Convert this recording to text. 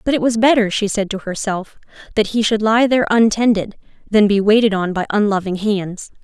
But it was better, she said to herself, that he should lie there untended than be waited on by unloving hands.